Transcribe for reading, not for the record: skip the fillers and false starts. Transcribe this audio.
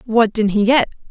What didn't he get?